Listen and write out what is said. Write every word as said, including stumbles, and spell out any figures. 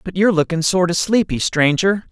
But you're looking sorta sleepy, stranger.